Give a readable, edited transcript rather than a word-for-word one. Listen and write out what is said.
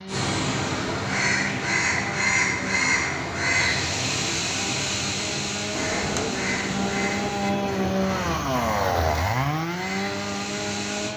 (no speech)